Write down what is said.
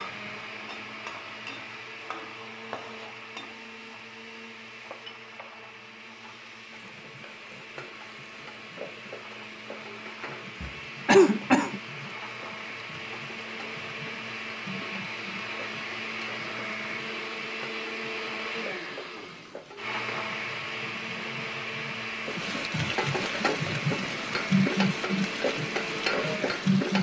(no speech)